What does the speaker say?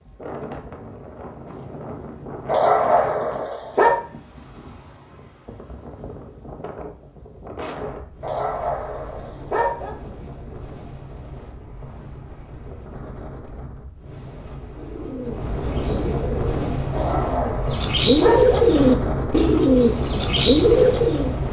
(no speech)